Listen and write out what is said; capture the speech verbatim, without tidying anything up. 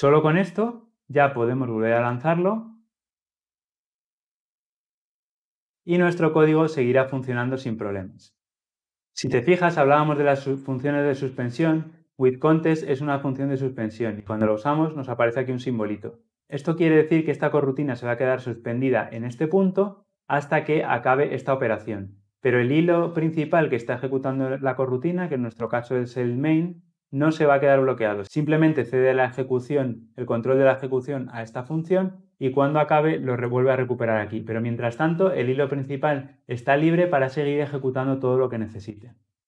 Solo con esto ya podemos volver a lanzarlo y nuestro código seguirá funcionando sin problemas. Si te fijas, hablábamos de las funciones de suspensión. WithContest es una función de suspensión y cuando lo usamos nos aparece aquí un simbolito. Esto quiere decir que esta corrutina se va a quedar suspendida en este punto hasta que acabe esta operación. Pero el hilo principal que está ejecutando la corrutina, que en nuestro caso es el main, no se va a quedar bloqueado. Simplemente cede la ejecución, el control de la ejecución a esta función y cuando acabe lo vuelve a recuperar aquí. Pero mientras tanto, el hilo principal está libre para seguir ejecutando todo lo que necesite.